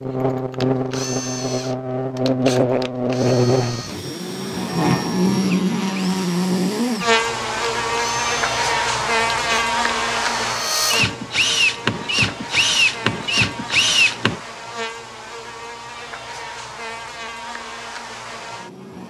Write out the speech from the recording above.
(no speech)